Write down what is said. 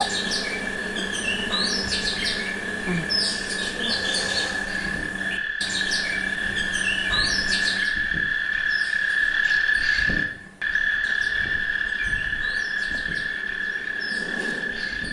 (no speech)